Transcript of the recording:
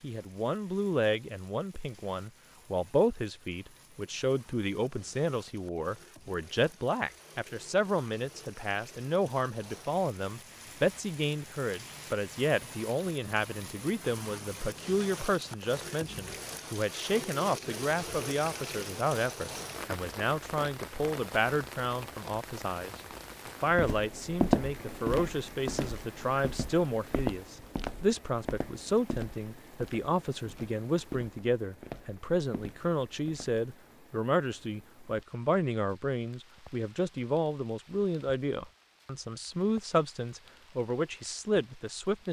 He had one blue leg and one pink one, while both his feet, which showed through the open sandals he wore, were jet black. After several minutes had passed and no harm had befallen them, Betsy gained courage, but as yet the only inhabitant to greet them was the peculiar person just mentioned, who had shaken off the grasp of the officers without effort, and was now trying to pull the battered crown from off his eyes. Firelight seemed to make the ferocious faces of the tribe still more hideous. This prospect was so tempting that the officers began whispering together, and presently Colonel Cheese said, "Your Majesty, by combining our brains, we have just evolved the most brilliant idea." On some smooth substance over which he slid with the swiftness